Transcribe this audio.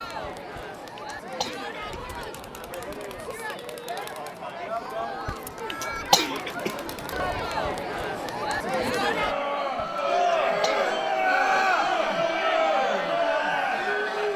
(no speech)